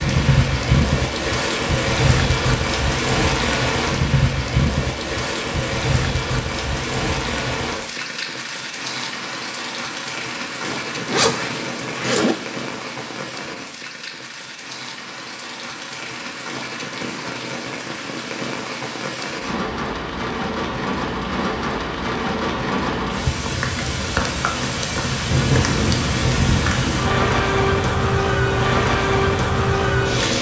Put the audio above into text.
(no speech)